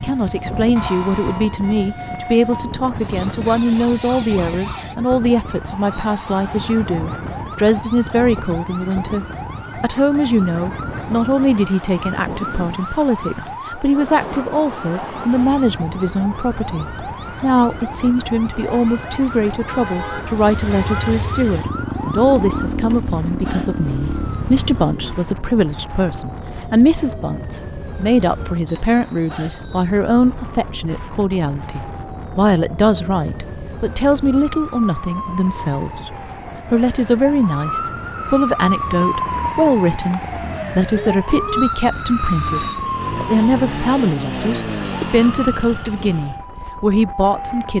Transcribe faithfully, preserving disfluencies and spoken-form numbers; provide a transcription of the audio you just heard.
I cannot explain to you what it would be to me to be able to talk again to one who knows all the errors and all the efforts of my past life as you do. Dresden is very cold in the winter. At home, as you know, not only did he take an active part in politics, but he was active also in the management of his own property. Now it seems to him to be almost too great a trouble to write a letter to his steward, and all this has come upon him because of me. Mister Bunce was a privileged person, and Missus Bunce made up for his apparent rudeness by her own affectionate cordiality. Violet does write, but tells me little or nothing of themselves. Her letters are very nice, full of anecdote, well written, letters that are fit to be kept and printed, but they are never family letters. Been to the coast of Guinea, where he bought and kidnapped